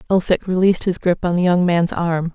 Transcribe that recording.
Ulfric released his grip on the young man's arm.